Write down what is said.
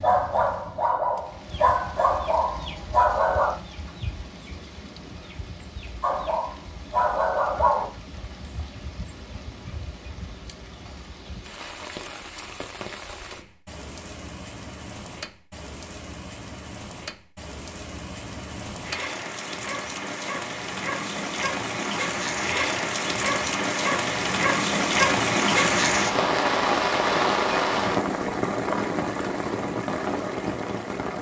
(no speech)